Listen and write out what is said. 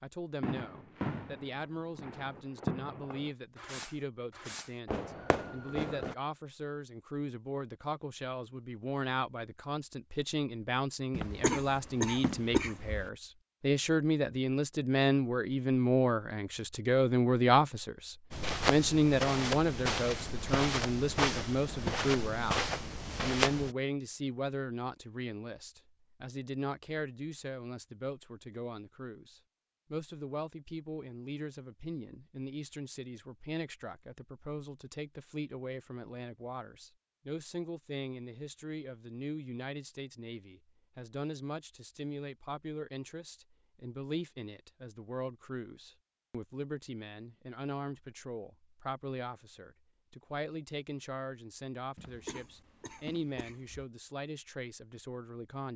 I told them no, that the admirals and captains did not believe that the torpedo boats could stand it, and believed that the officers and crews aboard the cockleshells would be worn out by the constant pitching and bouncing and the everlasting need to make repairs. They assured me that the enlisted men were even more anxious to go than were the officers, mentioning that on one of their boats the terms of enlistment of most of the crew were out, and the men were waiting to see whether or not to re-enlist, as they did not care to do so unless the boats were to go on the cruise. Most of the wealthy people and leaders of opinion in the eastern cities were panic-struck at the proposal to take the fleet away from Atlantic waters. No single thing in the history of the new United States Navy has done as much to stimulate popular interest and belief in it as the World Cruise, with Liberty men, an unarmed patrol, properly officered, to quietly take in charge and send off to their ships any men who showed the slightest trace of disorderly conduct.